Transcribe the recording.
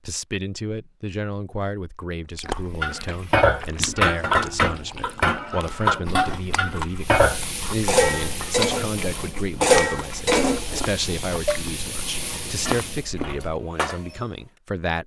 to spit into it?" the general inquired with grave disapproval in his tone, and a stare of astonishment, while the Frenchman looked at me unbelievingly. In his opinion, such conduct would greatly compromise him, especially if I were to lose much. To stare fixedly about one is unbecoming, for that